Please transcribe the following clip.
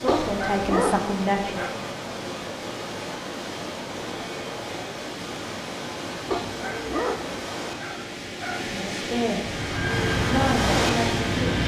Taking a sapping neck. There.